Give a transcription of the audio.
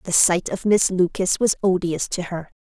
The sight of Miss Lucas was odious to her.